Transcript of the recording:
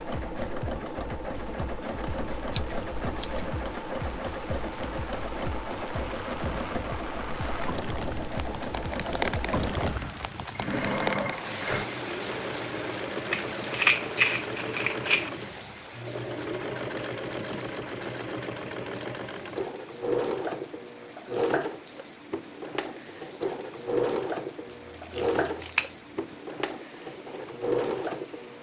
(no speech)